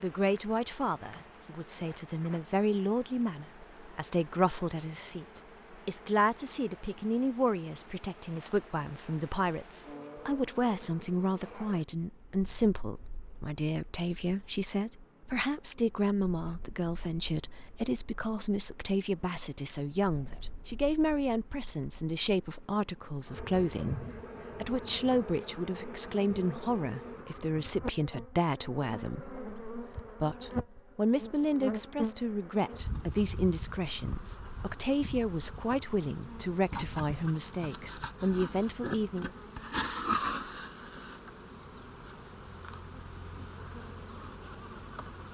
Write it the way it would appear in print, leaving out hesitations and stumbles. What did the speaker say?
"The Great White Father," he would say to them in a very lordly manner, as they groveled at his feet, "is glad to see the Piccaninny warriors protecting his wigwam from the pirates." "I would wear something rather quiet and simple, my dear Octavia," she said. "Perhaps, dear grandmamma," the girl ventured, "it is because Miss Octavia Bassett is so young that she gave Marianne presents in the shape of articles of clothing, at which Slowbridge would have exclaimed in horror if the recipient had dared to wear them. But when Miss Belinda expressed her regret at these indiscretions, Octavia was quite willing to rectify her mistakes on the eventful evening.